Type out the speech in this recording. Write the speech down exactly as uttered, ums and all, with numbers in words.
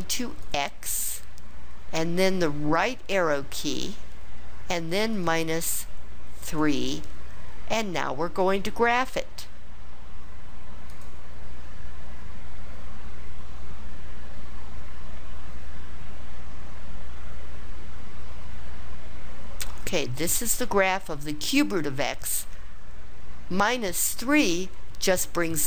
to X, and then the right arrow key, and then minus three, and now we're going to graph it. Okay, this is the graph of the cube root of x. Minus three just brings